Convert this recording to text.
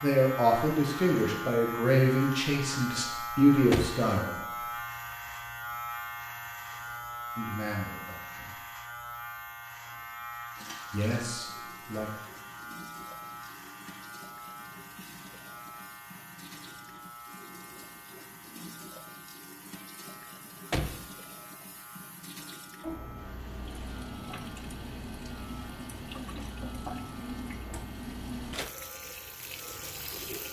They are often distinguished by a grave and chastened beauty of style and manner about them. Yes, like